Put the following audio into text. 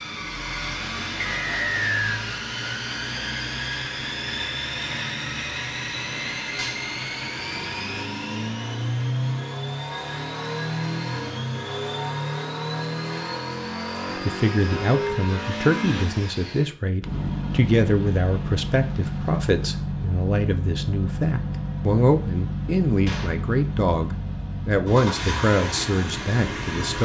To figure the outcome of the turkey business at this rate, together with our prospective profits in the light of this new fact. Swung open, in leaped my great dog. At once the crowd surged back to the stove.